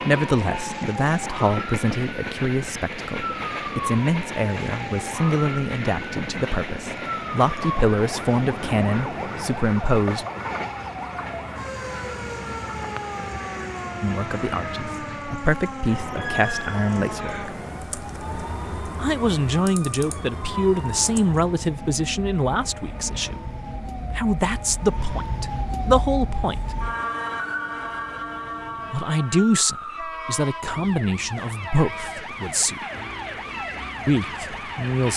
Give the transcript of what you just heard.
Nevertheless, the vast hall presented a curious spectacle. Its immense area was singularly adapted to the purpose. Lofty pillars formed of cannon, superimposed in work of the arches, a perfect piece of cast iron lacework. I was enjoying the joke that appeared in the same relative position in last week's issue. How that's the point. The whole point. What I do say is that a combination of both would suit me. Weak, we'll